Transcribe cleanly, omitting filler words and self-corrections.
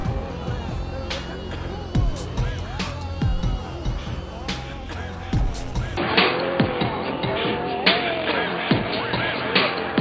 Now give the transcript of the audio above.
(no speech)